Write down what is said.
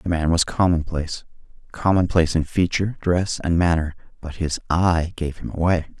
The man was commonplace in feature, dress, and manner, but his eye gave him away.